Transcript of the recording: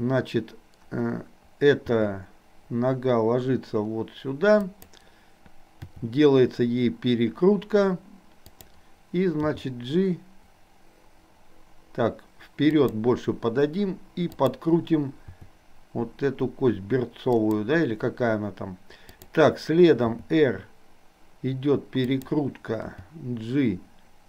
Значит, эта нога ложится вот сюда. Делается ей перекрутка. И, значит, G. Так, вперед больше подадим и подкрутим вот эту кость берцовую, да, или какая она там. Так, следом R идет перекрутка G